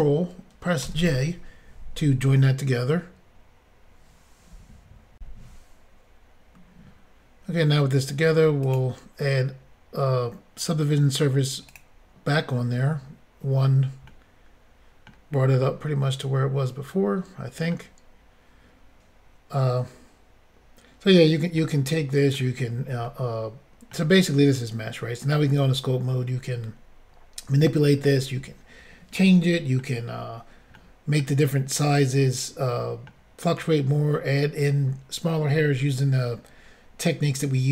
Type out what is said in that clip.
Control, press J to join that together. Okay, now with this together, we'll add subdivision service back on there. One brought it up pretty much to where it was before, I think. So yeah, you can take this, you can so basically this is mesh, right? So now we can go into scope mode. You can manipulate this, you can change it, you can make the different sizes fluctuate more, add in smaller hairs using the techniques that we use